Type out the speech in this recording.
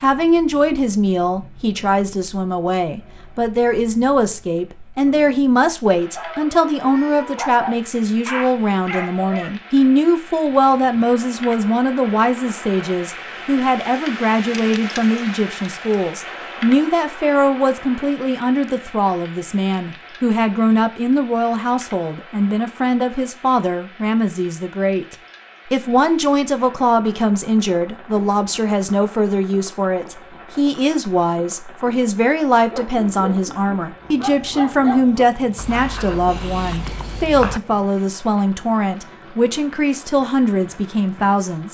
Having enjoyed his meal, he tries to swim away, but there is no escape, and there he must wait until the owner of the trap makes his usual round in the morning. He knew full well that Moses was one of the wisest sages who had ever graduated from the Egyptian schools, knew that Pharaoh was completely under the thrall of this man, who had grown up in the royal household and been a friend of his father, Ramesses the Great. If one joint of a claw becomes injured, the lobster has no further use for it. He is wise, for his very life depends on his armor. The Egyptian from whom death had snatched a loved one failed to follow the swelling torrent, which increased till hundreds became thousands.